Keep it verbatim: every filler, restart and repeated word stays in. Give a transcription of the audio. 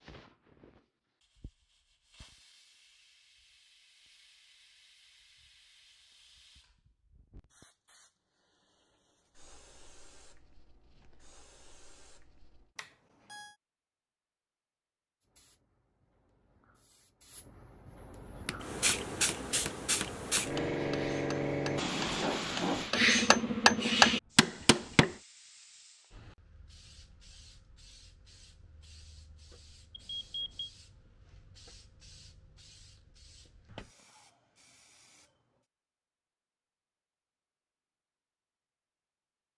(no speech)